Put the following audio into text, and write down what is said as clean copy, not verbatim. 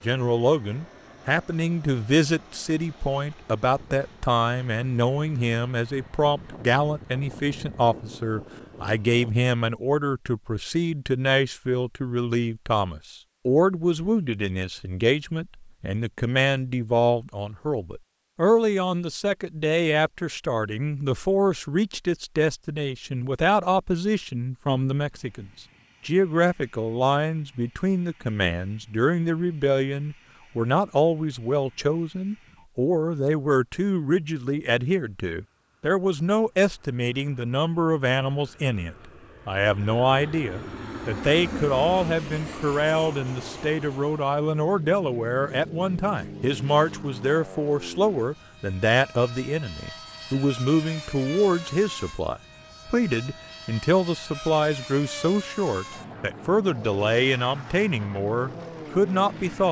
General Logan, happening to visit City Point about that time, and knowing him as a prompt, gallant, and efficient officer, I gave him an order to proceed to Nashville to relieve Thomas. Ord was wounded in this engagement, and the command devolved on Hurlbut. Early on the second day after starting, the force reached its destination without opposition from the Mexicans. Geographical lines between the commands during the rebellion were not always well chosen, or they were too rigidly adhered to. There was no estimating the number of animals in it. I have no idea that they could all have been corralled in the state of Rhode Island or Delaware at one time. His march was therefore slower than that of the enemy, who was moving towards his supply. Waited until the supplies grew so short that further delay in obtaining more could not be thought